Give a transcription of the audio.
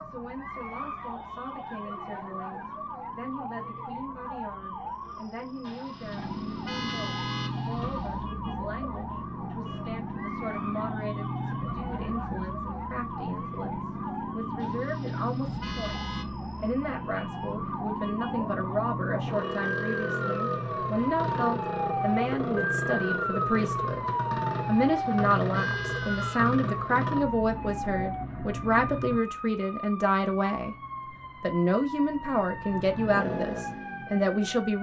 So when Sir Launcelot saw the king and Sir Gawain, then he led the queen by the arm, and then he kneeled down and he came both. Moreover, his language, which was stamped with a sort of moderated, subdued insolence and crafty insolence, was reserved and almost choice, and in that rascal, who had been nothing but a robber a short time previously, one now felt the man who had studied for the priesthood. A minute had not elapsed when the sound of the cracking of a whip was heard, which rapidly retreated and died away. "That no human power can get you out of this, and that we shall be